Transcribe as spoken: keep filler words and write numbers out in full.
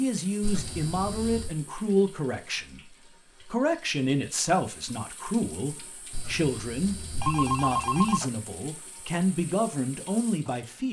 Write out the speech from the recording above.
He has used immoderate and cruel correction. Correction in itself is not cruel. Children, being not reasonable, can be governed only by fear.